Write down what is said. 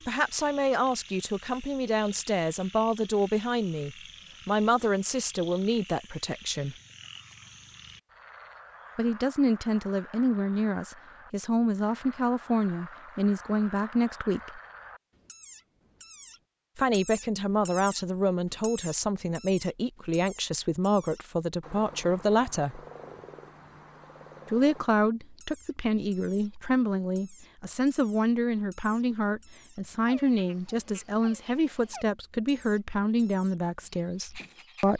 Perhaps I may ask you to accompany me downstairs and bar the door behind me. My mother and sister will need that protection. But he doesn't intend to live anywhere near us. His home is off in California, and he's going back next week. Fanny beckoned her mother out of the room and told her something that made her equally anxious with Margaret for the departure of the latter. Julia Cloud took the pen eagerly, tremblingly, a sense of wonder in her pounding heart, and signed her name just as Ellen's heavy footsteps could be heard pounding down the back stairs. "What